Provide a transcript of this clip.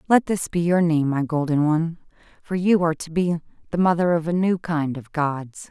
Let this be your name, my golden one, for you are to be the mother of a new kind of gods.